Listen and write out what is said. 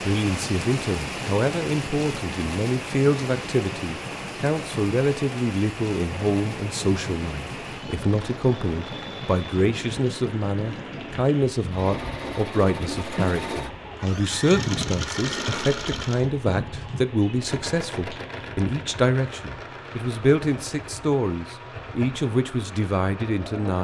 Leniency of intellect, however important in many fields of activity, counts for relatively little in home and social life, if not accompanied by graciousness of manner, kindness of heart, or brightness of character. How do circumstances affect the kind of act that will be successful? In each direction. It was built in 6 stories, each of which was divided into 9